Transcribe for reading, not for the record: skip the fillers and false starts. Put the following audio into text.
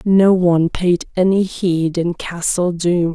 No one paid any heed in Castle Doom.